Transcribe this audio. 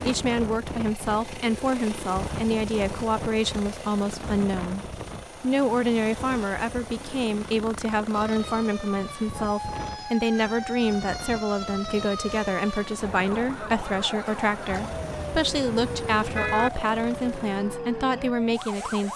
Each man worked by himself and for himself, and the idea of cooperation was almost unknown. No ordinary farmer ever became able to have modern farm implements himself, and they never dreamed that several of them could go together and purchase a binder, a thresher, or tractor. Especially looked after all patterns and plans and thought they were making a clean